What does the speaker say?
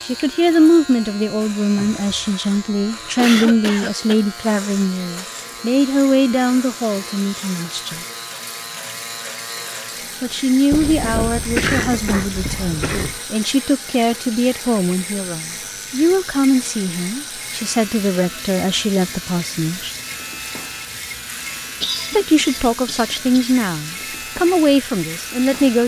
You could hear the movement of the old woman as she gently, tremblingly, as Lady Clavering knew, made her way down the hall to meet her master. But she knew the hour at which her husband would return, and she took care to be at home when he arrived. "You will come and see him?" she said to the rector as she left the parsonage. "That you should talk of such things now. Come away from this, and let me go